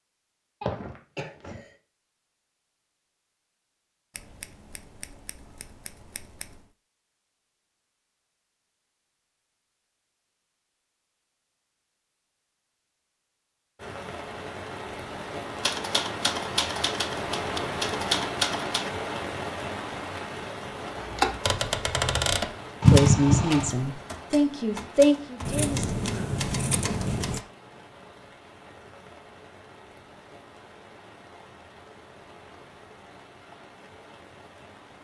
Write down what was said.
Please, Miss Hanson. Thank you, dearest.